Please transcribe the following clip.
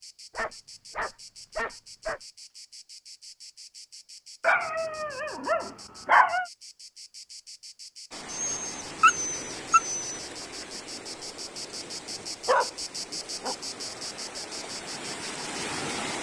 (no speech)